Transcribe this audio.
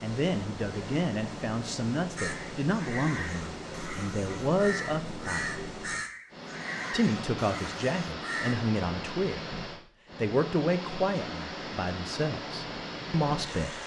And then he dug again and found some nuts that did not belong to him. And there was a fire. Timmy took off his jacket and hung it on a twig. They worked away quietly by themselves. Moss bed